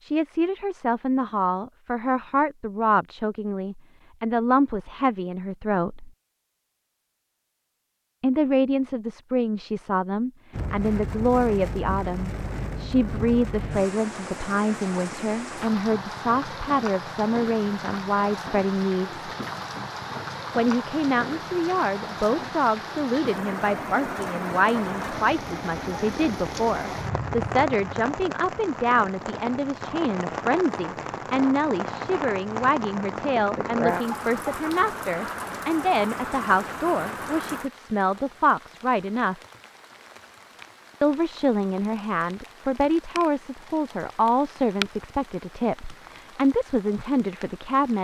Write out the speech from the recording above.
She had seated herself in the hall, for her heart throbbed chokingly, and the lump was heavy in her throat. In the radiance of the spring she saw them, and in the glory of the autumn. She breathed the fragrance of the pines in winter, and heard the soft patter of summer rains on wide-spreading leaves. When he came out into the yard, both dogs saluted him by barking and whining twice as much as they did before, the setter jumping up and down at the end of his chain in a frenzy, and Nellie shivering, wagging her tail, and looking first at her master, and then at the house door, where she could smell the fox right enough. Silver shilling in her hand, for Betty Towers had told her all servants expected a tip, and this was intended for the cabman.